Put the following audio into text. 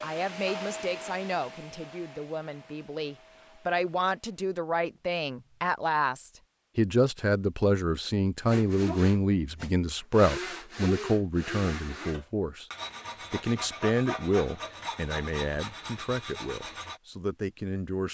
I have made mistakes, I know," continued the woman feebly, "but I want to do the right thing, at last." He had just had the pleasure of seeing tiny little green leaves begin to sprout when the cold returned in full force. It can expand at will, and I may add, contract at will, so that they can endure